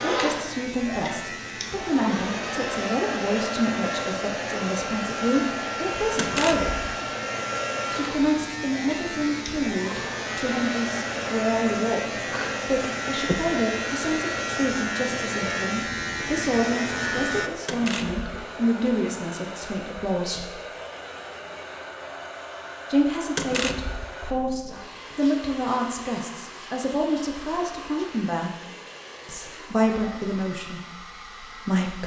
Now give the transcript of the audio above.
not just sweep and dust. But remember, it takes a lot of waste to make much effect in this part of room, and it feels crowded. She commenced in everything to read, trimming a squirrely wall. But as she played it, the sense of truth and justice intervened. This audience expressed its astonishment from the dubiousness of the sweet applause. Jane hesitated, paused, then looked at her aunt's guests, as if almost surprised to find them there. Vibrant with emotion. My